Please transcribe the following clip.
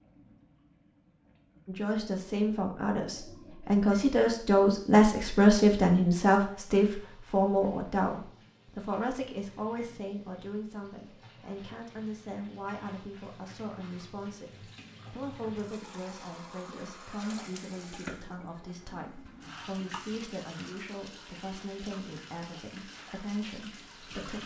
enjoys the same from others and considers those less expressive than himself stiff, formal or dull. The thoracic is always saying or doing something and can't understand why other people are so unresponsive. Colorful vivid words or phrases come easily to the tongue of this type, who receives the unusual, the fascinating with everything, attention, the